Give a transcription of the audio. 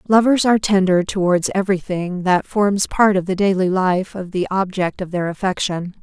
Lovers are tender towards everything that forms part of the daily life of the object of their affection.